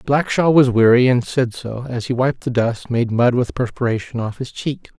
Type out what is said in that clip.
Blackshaw was weary and said so, as he wiped the dust, made mud with perspiration, off his cheek.